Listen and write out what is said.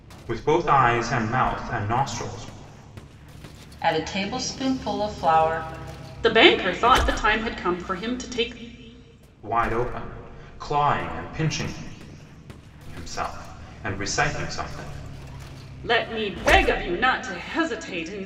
with both eyes and mouth and nostrils. Add a tablespoonful of flour. The banker thought the time had come for him to take wide open, clawing and pinching himself, and reciting something. Let me beg of you not to hesitate in